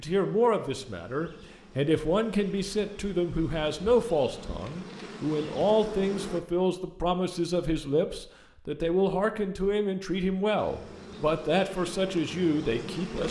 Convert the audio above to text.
to hear more of this matter, and if one can be sent to them who has no false tongue, who in all things fulfills the promises of his lips, that they will hearken to him and treat him well, but that for such as you they keep a